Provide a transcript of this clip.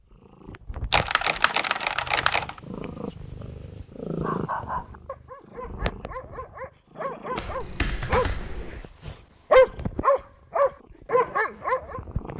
(no speech)